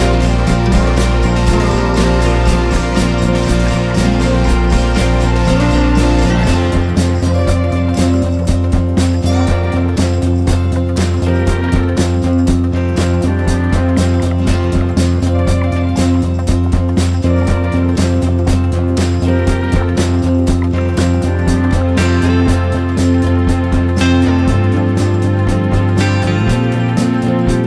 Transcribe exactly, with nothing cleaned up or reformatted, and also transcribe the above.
(no speech)